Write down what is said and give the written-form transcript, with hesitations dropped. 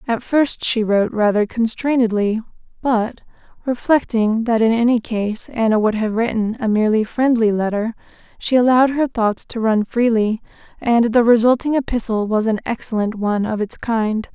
At first she wrote rather constrainedly, but, reflecting that in any case Anna would have written a merely friendly letter, she allowed her thoughts to run freely, and the resulting epistle was an excellent one of its kind.